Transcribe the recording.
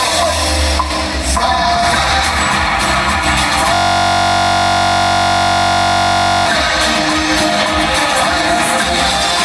(no speech)